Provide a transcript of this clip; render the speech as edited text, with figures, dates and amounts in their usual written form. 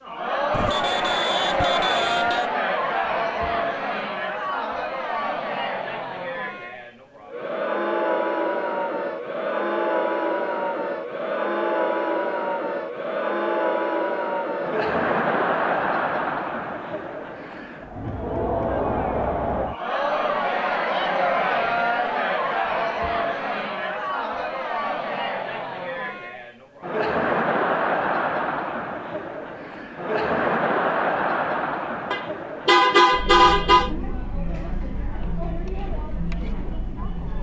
(no speech)